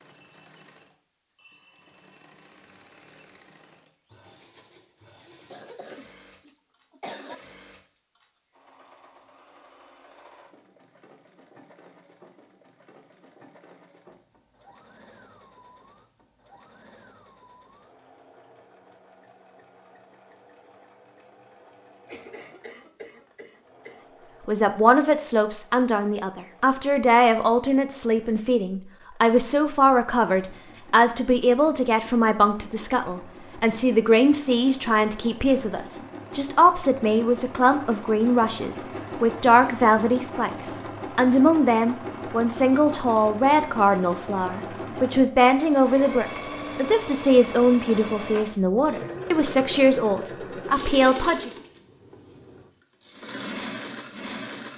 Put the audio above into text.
was up one of its slopes and down the other. After a day of alternate sleep and feeding, I was so far recovered as to be able to get from my bunk to the scuttle and see the green seas trying to keep pace with us. Just opposite me was a clump of green rushes with dark velvety spikes, and among them one single tall red cardinal flower, which was bending over the brook as if to see its own beautiful face in the water. It was 6 years old, a pale pudgy